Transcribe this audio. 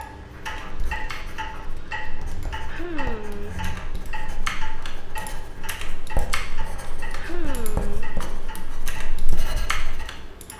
(no speech)